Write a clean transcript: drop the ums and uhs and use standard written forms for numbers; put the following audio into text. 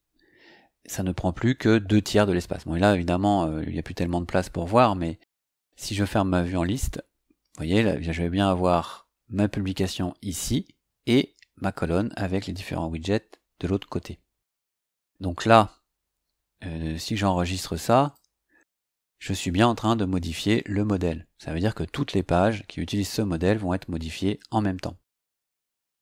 ça ne prend plus que 2/3 de l'espace. Bon, et là, évidemment, il n'y a plus tellement de place pour voir, mais si je ferme ma vue en liste, vous voyez, là, je vais bien avoir ma publication ici, et ma colonne avec les différents widgets de l'autre côté. Donc là, si j'enregistre ça, je suis bien en train de modifier le modèle. Ça veut dire que toutes les pages qui utilisent ce modèle vont être modifiées en même temps.